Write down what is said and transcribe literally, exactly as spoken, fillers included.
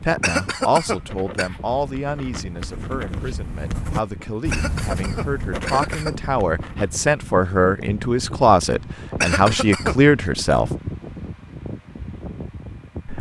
Fetnah also told them all the uneasiness of her imprisonment, how the Caliph, having heard her talk in the tower, had sent for her into his closet, and how she had cleared herself.